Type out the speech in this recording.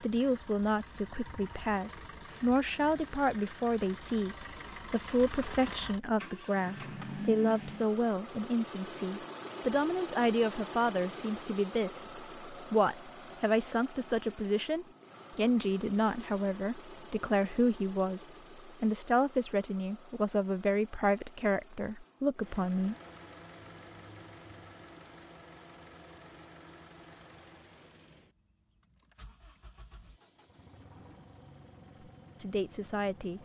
The dews will not so quickly pass, Nor shall depart before they see The full perfection of the grass They loved so well in infancy. The dominant idea of her father seems to be this: "What! have I sunk to such a position?" Genji did not, however, declare who he was, and the style of his retinue was of a very private character. Look upon me. Sedate society,